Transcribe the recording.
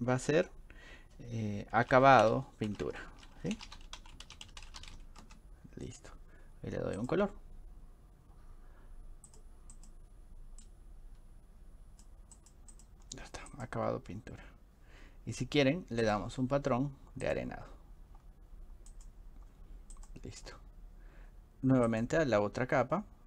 va a ser acabado pintura, ¿sí? Listo. Y le doy un color. Ya está, acabado pintura. Y si quieren, le damos un patrón de arenado. Listo. Nuevamente a la otra capa